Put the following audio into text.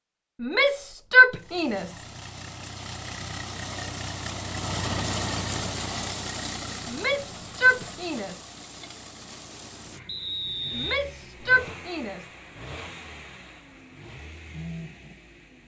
Mr. Penis! Mr. Penis! Mr. Penis!